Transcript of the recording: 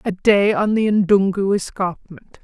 a day on the Ndungu escarpment.